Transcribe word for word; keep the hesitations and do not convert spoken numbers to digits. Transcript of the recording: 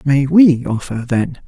May we offer, then,